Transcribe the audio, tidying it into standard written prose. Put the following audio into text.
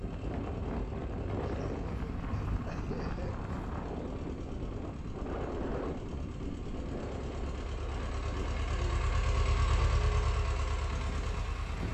(no speech)